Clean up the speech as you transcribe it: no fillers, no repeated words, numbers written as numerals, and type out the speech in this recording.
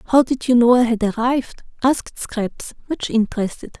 "How did you know I had arrived?" asked Scraps, much interested.